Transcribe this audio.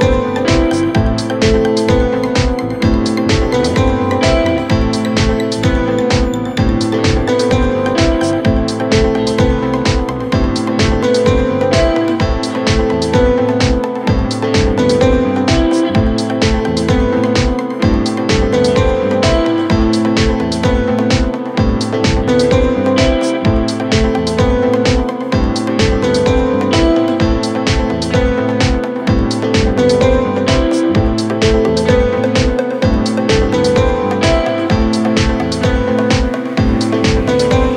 (no speech)